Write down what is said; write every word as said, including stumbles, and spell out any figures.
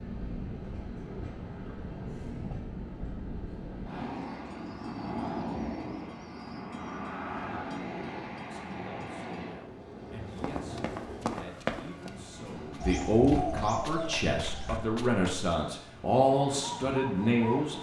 The old copper chest of the Renaissance, all studded nails